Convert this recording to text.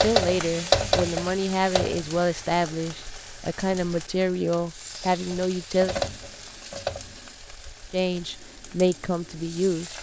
Then later, when the money habit is well established, a kind of material having no utility exchange may come to be used.